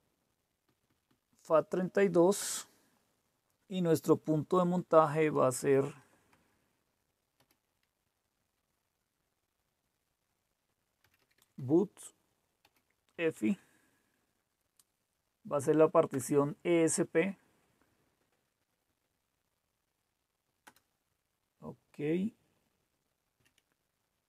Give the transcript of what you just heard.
FAT32 y nuestro punto de montaje va a ser boot EFI, va a ser la partición ESP. Ok,